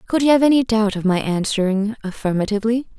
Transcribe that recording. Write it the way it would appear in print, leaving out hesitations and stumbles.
Could you have any doubt of my answering affirmatively?